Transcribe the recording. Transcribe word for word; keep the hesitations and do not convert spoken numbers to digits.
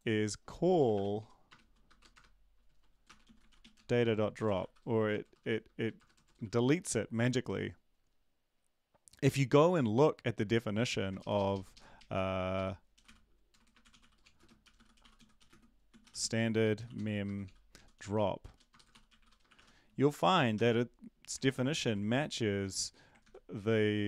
is call data.drop, or it, it, it deletes it magically. If you go and look at the definition of uh, standard mem drop, you'll find that its definition matches the